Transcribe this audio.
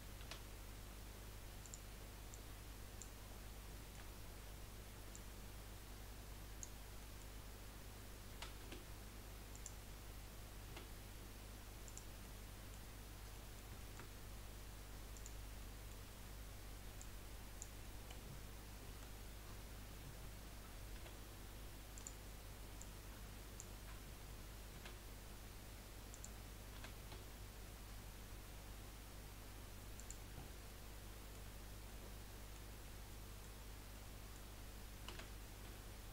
(no speech)